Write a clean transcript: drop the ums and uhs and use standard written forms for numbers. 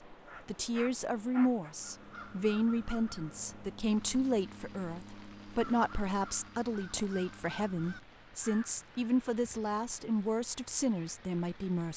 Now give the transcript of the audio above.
The tears of remorse, vain repentance, that came too late for earth, but not perhaps utterly too late for heaven, since, even for this last and worst of sinners, there might be mercy.